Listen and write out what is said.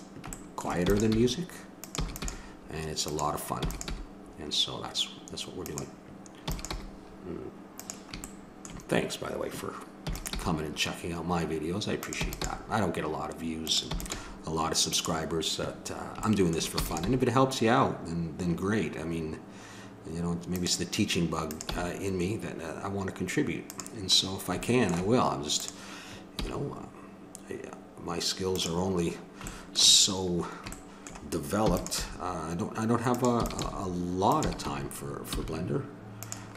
quieter than music, and it's a lot of fun. And so that's what we're doing. Thanks, by the way, for coming and checking out my videos. I appreciate that. I don't get a lot of views and a lot of subscribers. I'm doing this for fun, and if it helps you out, then great. I mean, you know, maybe it's the teaching bug in me that I want to contribute, and so if I can, I will. I'm just, you know, my skills are only so developed. I don't have a lot of time for Blender.